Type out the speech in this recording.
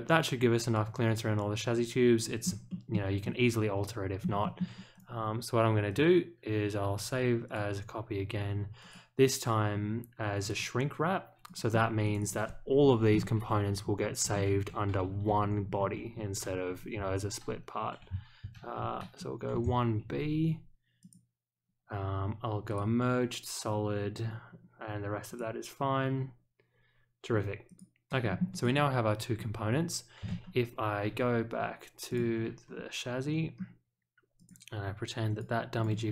that should give us enough clearance around all the chassis tubes. It's, you can easily alter it if not. So what I'm going to do is I'll save as a copy again, this time as a shrink wrap. So that means that all of these components will get saved under one body instead of, as a split part. So we'll go 1B. I'll go a merged solid, and the rest of that is fine. Terrific. Okay, so we now have our two components. If I go back to the chassis and I pretend that that dummy jig